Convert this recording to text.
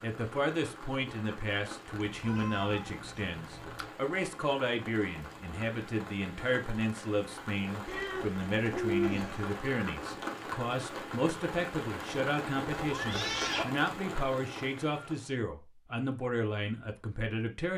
At the farthest point in the past to which human knowledge extends, a race called Iberian inhabited the entire peninsula of Spain from the Mediterranean to the Pyrenees. Caused most effectively shut out competition, monopoly power shades off to zero on the borderline of competitive territory.